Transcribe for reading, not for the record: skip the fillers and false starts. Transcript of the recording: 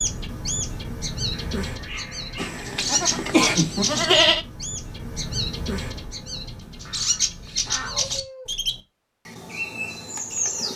(no speech)